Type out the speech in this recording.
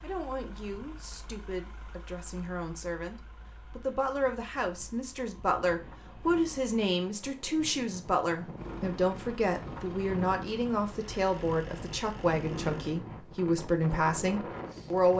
I don't want you, stupid," addressing her own servant, "but the butler of the house, Mister's butler. What is his name? Mr. Two Shoes' butler. Now don't forget that we are not eating off the tail board of the chuck wagon, Chunky," he whispered in passing, "or I'll